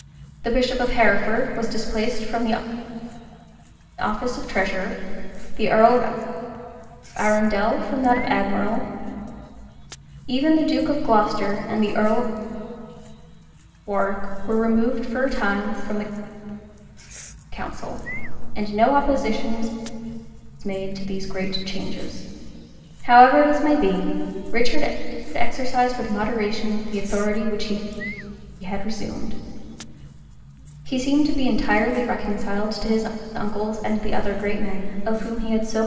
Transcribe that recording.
The Bishop of Hereford was displaced from the office of Treasurer, the Earl of Arundel from that of Admiral. Even the Duke of Gloucester and the Earl of Warwick were removed for a time from the council, and no opposition was made to these great changes. However this may be, Richard exercised with moderation the authority which he had resumed. He seemed to be entirely reconciled to his uncles and the other great men, of whom he had so